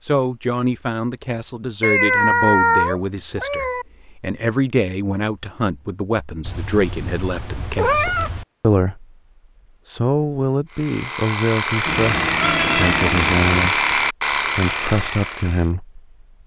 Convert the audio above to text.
So Johnny found the castle deserted and abode there with his sister, and every day went out to hunt with the weapons the Draken had left in the castle. Killer. So will it be, O Zarathustra, answered his animal, and pressed up to him.